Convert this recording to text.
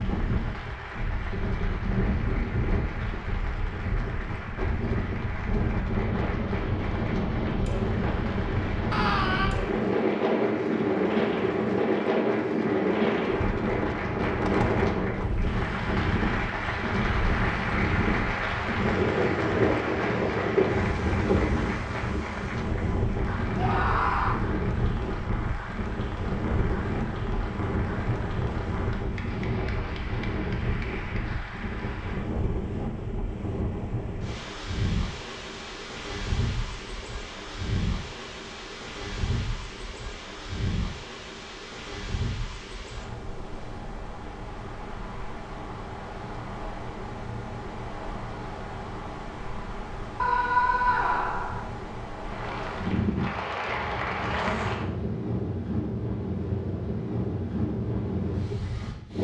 (no speech)